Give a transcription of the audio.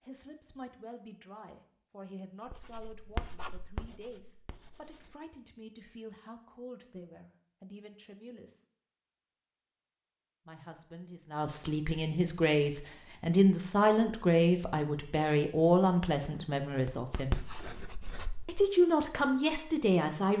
His lips might well be dry, for he had not swallowed water for 3 days, but it frightened me to feel how cold they were, and even tremulous. My husband is now sleeping in his grave, and in the silent grave I would bury all unpleasant memories of him. Why did you not come yesterday as I